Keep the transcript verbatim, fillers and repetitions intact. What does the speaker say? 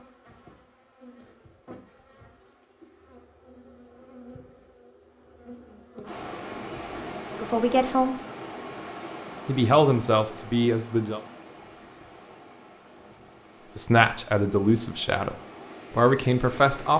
Before we get home, he beheld himself to be as the devil, to snatch at a delusive shadow. Barbicane professed optimism.